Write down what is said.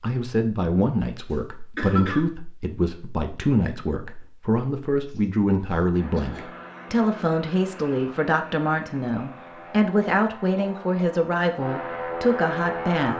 I have said by 1 night's work, but in truth it was by 2 nights' work, for on the first we drew entirely blank. Telephoned hastily for Dr. Martineau, and without waiting for his arrival, took a hot bath